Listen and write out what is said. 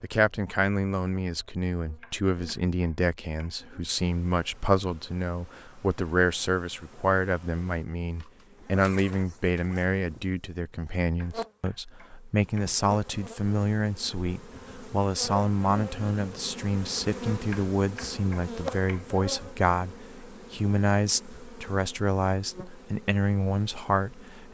The captain kindly loaned me his canoe and 2 of his Indian deckhands, who seemed much puzzled to know what the rare service required of them might mean, and on leaving bade a merry adieu to their companions, making the solitude familiar and sweet, while the solemn monotone of the stream sifting through the woods seemed like the very voice of God, humanized, terrestrialized, and entering one's heart